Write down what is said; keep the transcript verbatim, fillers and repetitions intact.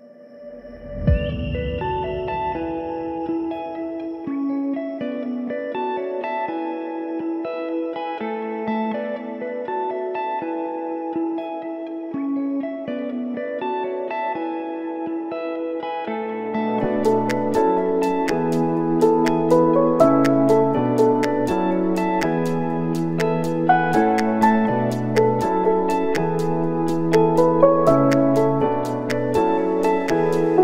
(no speech)